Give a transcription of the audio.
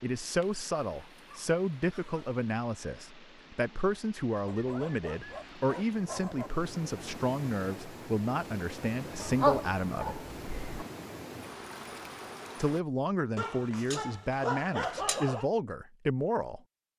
It is so subtle, so difficult of analysis, that persons who are a little limited, or even simply persons of strong nerves, will not understand a single atom of it. To live longer than 40 years is bad manners, is vulgar, immoral.